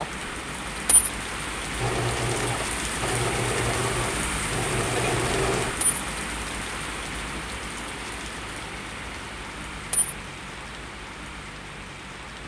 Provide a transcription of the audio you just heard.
(no speech)